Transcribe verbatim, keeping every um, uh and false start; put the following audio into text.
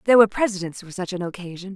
There were precedents for such an occasion.